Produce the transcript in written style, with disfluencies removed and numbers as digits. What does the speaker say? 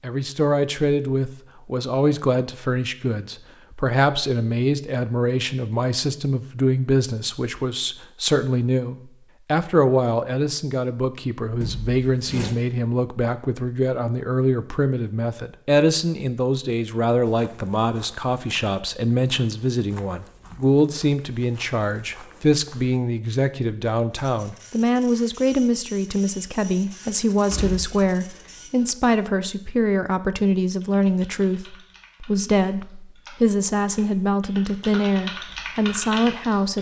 Every store I traded with was always glad to furnish goods, perhaps in amazed admiration of my system of doing business, which was certainly new. After a while, Edison got a bookkeeper whose vagrancies made him look back with regret on the earlier primitive method. Edison in those days rather liked the modest coffee shops and mentions visiting one. Gould seemed to be in charge, Fisk being the executive downtown. The man was as great a mystery to Mrs. Kebby as he was to the square, in spite of her superior opportunities of learning the truth. Was dead. His assassin had melted into thin air, and the silent house